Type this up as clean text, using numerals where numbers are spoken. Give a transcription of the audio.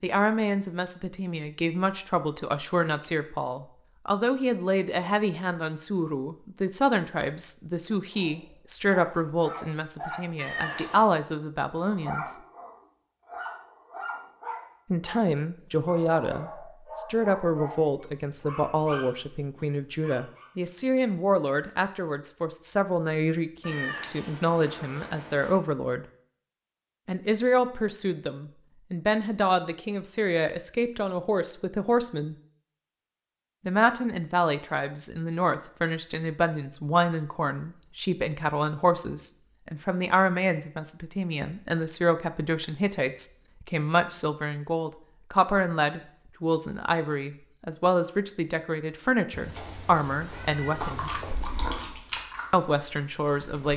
The Aramaeans of Mesopotamia gave much trouble to Ashur-natsir-pal. Although he had laid a heavy hand on Suru, the southern tribes, the Suhi, stirred up revolts in Mesopotamia as the allies of the Babylonians. In time, Jehoiada stirred up a revolt against the Baal-worshipping queen of Judah. The Assyrian warlord afterwards forced several Nairi kings to acknowledge him as their overlord. And Israel pursued them, and Ben-Hadad, the king of Syria, escaped on a horse with a horseman. The mountain and valley tribes in the north furnished in abundance wine and corn, sheep and cattle and horses, and from the Aramaeans of Mesopotamia and the Syro-Cappadocian Hittites came much silver and gold, copper and lead, jewels and ivory, as well as richly decorated furniture, armor, and weapons. Southwestern shores of Lake